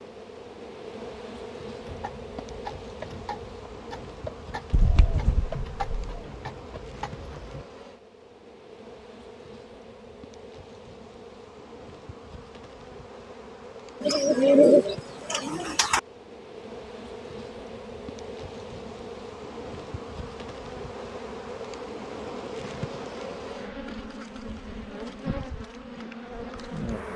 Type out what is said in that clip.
(no speech)